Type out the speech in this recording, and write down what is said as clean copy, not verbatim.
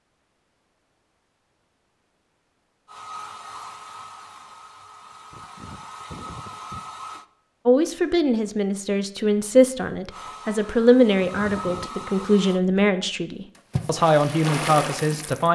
Always forbidden his ministers to insist on it as a preliminary article to the conclusion of the marriage treaty. Was high on human purposes to find